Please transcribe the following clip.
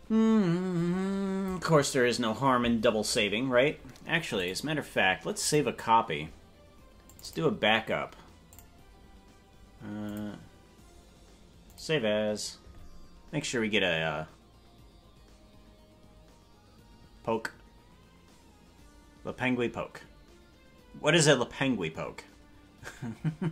Of course there is no harm in double saving, right? Actually, as a matter of fact, let's save a copy. Let's do a backup. Save as. Make sure we get a poke. Lapengui poke. What is a Lapengui poke?